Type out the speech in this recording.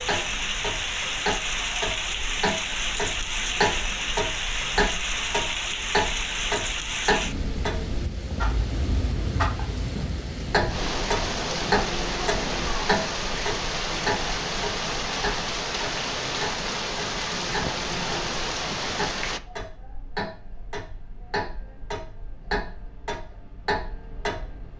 (no speech)